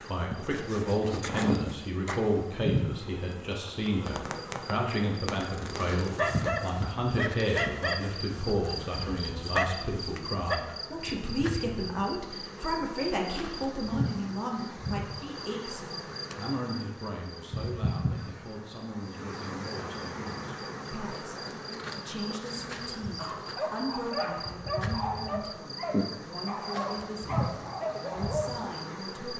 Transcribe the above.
By a quick revolt of tenderness he recalled Kate as he had just seen her, crouching at the back of the cradle, like a hunted hare with uplifted paws, uttering its last pitiful cry. "Won't you please get them out? For I'm afraid I can't hold them on any longer. My feet ache so." The clamour in his brain was so loud that he thought someone was ripping logs to bits. Paris, a changeless routine, unbroken by one moment in time, one form of visitor, one sign or token.